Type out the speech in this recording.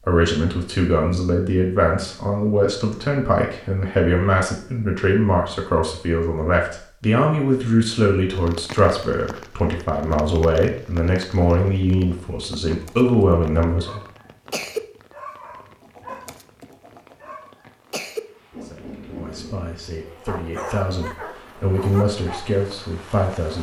A regiment with 2 guns led the advance on the west of the turnpike, and heavier massive infantry marched across the fields on the left. The army withdrew slowly towards Strasbourg, 25 miles away, and the next morning the Union forces in overwhelming numbers my spies say 38,000, and we can muster scarcely 5,000